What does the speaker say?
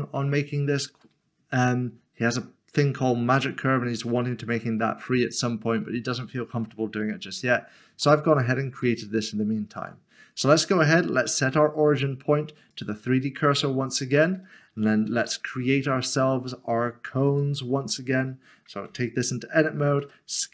on making this. He has a thing called Magic Curve, and he's wanting to making that free at some point, but he doesn't feel comfortable doing it just yet. So I've gone ahead and created this in the meantime. So let's go ahead, let's set our origin point to the 3D cursor once again, and then let's create ourselves our cones once again. So I'll take this into edit mode,